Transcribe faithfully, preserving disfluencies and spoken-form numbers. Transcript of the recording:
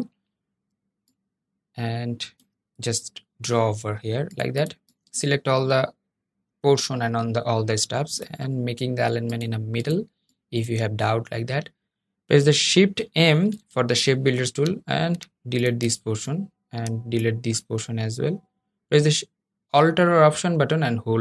and just draw over here like that. Select all the portion and on the all the steps and making the alignment in the middle. If you have doubt like that, press the Shift M for the shape builders tool and delete this portion and delete this portion as well. Press the Alt or Option button and hold